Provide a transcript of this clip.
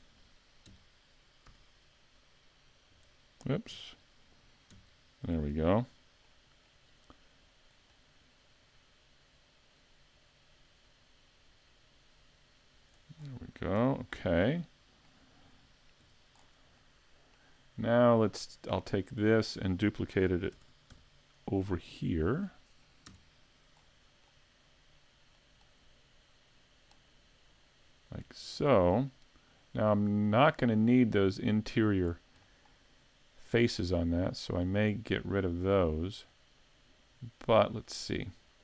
Oops. There we go. There we go. Okay. Now I'll take this and duplicate it over here. Like so. Now I'm not going to need those interior faces on that, so I may get rid of those. But let's see.